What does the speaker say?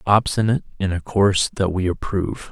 obstinate in a course that we approve.